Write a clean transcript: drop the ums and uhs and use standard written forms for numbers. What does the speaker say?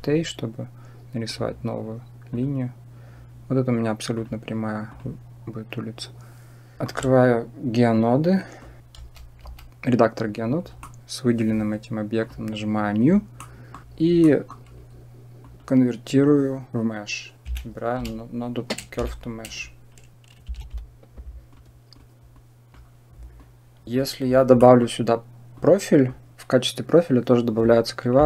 T, чтобы нарисовать новую линию. Вот это у меня абсолютно прямая будет улица. Открываю геоноды, редактор геонод с выделенным этим объектом, нажимаю New и конвертирую в Mesh. Выбираю ноду Curve to Mesh. Если я добавлю сюда профиль, в качестве профиля тоже добавляется кривая.